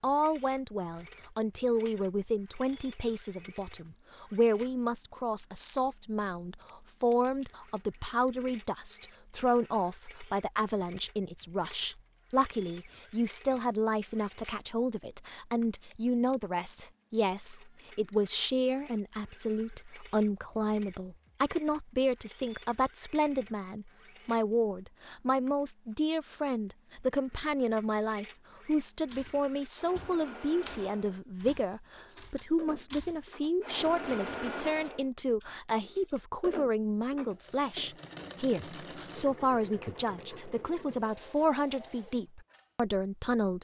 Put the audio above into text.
All went well until we were within 20 paces of the bottom, where we must cross a soft mound formed of the powdery dust thrown off by the avalanche in its rush. Luckily, you still had life enough to catch hold of it, and you know the rest. Yes, it was sheer and absolute, unclimbable. I could not bear to think of that splendid man, my ward, my most dear friend, the companion of my life, who stood before me so full of beauty and of vigour, but who must within a few short minutes be turned into a heap of quivering, mangled flesh. Here, so far as we could judge, the cliff was about 400 feet deep, bordered and tunnelled